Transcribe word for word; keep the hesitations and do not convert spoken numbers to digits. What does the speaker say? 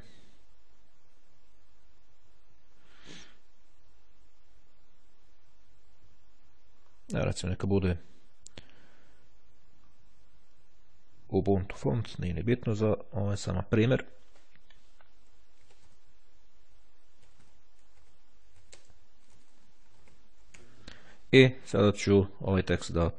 Evo recimo neka bude Ubuntu font, nije ni bitno, za ovaj samo primjer. I sada ću ovaj tekst da